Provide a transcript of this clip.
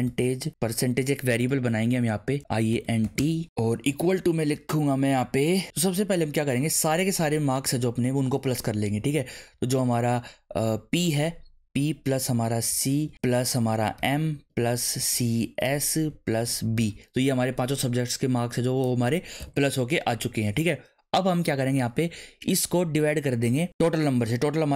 Percentage एक variable बनाएंगे हम यहाँ पे int और इक्वल टू में लिखूंगा मैं यहाँ पे। तो सबसे पहले हम क्या करेंगे, सारे के सारे मार्क्स है जो अपने उनको प्लस कर लेंगे, ठीक है। तो जो हमारा p है, p प्लस हमारा c प्लस हमारा m plus cs plus b, तो ये हमारे पांचों सब्जेक्ट्स के मार्क्स है जो वो हमारे प्लस होके आ चुके हैं, ठीक है। अब हम क्या करेंगे, यहाँ पे इसको डिवाइड कर देंगे टोटल नंबर से। टोटल